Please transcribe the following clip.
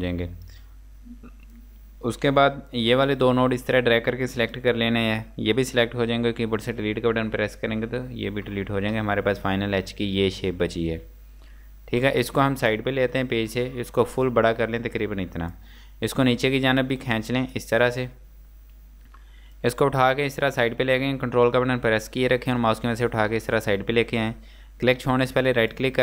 जाएंगे। उसके बाद ये वाले 2 नोड इस तरह ड्रैग करके सिलेक्ट कर लेने हैं, ये भी सिलेक्ट हो जाएंगे। कीबोर्ड से डिलीट का बटन प्रेस करेंगे तो ये भी डिलीट हो जाएंगे। हमारे पास फाइनल एच की ये शेप बची है, ठीक है। इसको हम साइड पे लेते हैं पेज से, इसको फुल बड़ा कर लें तकरीबन इतना। इसको नीचे की जानिब भी खींच लें इस तरह से। इसको उठा के इस तरह साइड पे ले गए, कंट्रोल का बटन प्रेस किए रखें और माउस की मदद से उठा के इस तरह साइड पे लेके आएँ। क्लिक छोड़ने से पहले राइट क्लिक